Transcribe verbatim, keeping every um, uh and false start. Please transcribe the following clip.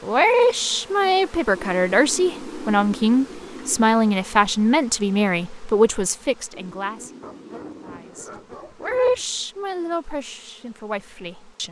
Where's my paper cutter, Darcy? Went on King, smiling in a fashion meant to be merry, but which was fixed and glassy eyes. Where's my little person for wifely?